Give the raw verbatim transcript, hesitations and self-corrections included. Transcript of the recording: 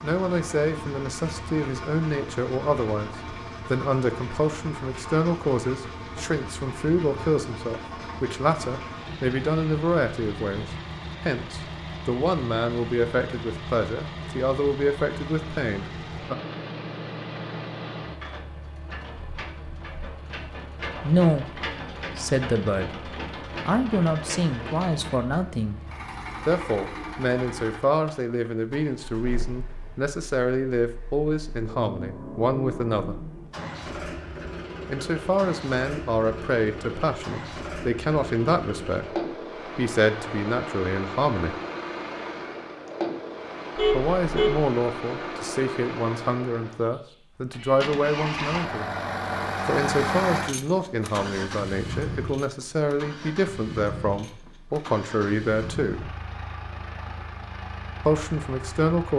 No one, I say, from the necessity of his own nature or otherwise, than under compulsion from external causes, shrinks from food or kills himself, which latter may be done in a variety of ways. Hence, the one man will be affected with pleasure, the other will be affected with pain. No, said the bird, I do not sing twice for nothing. Therefore, men, in so far as they live in obedience to reason, necessarily live always in harmony, one with another. In so far as men are a prey to passion, they cannot in that respect be said to be naturally in harmony. For why is it more lawful to satiate one's hunger and thirst than to drive away one's melancholy? For in so far as it is not in harmony with our nature, it will necessarily be different therefrom, or contrary thereto. Compulsion from external causes